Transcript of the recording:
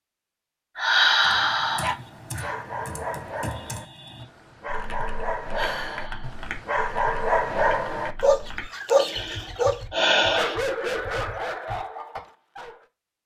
(no speech)